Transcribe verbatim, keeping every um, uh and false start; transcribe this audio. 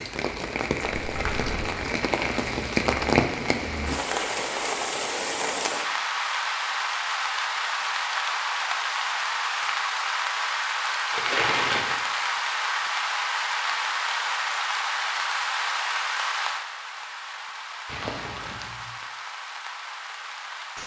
(no speech)